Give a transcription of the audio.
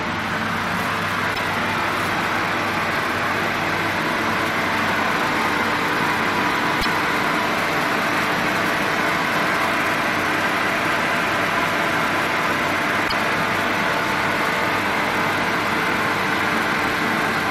(no speech)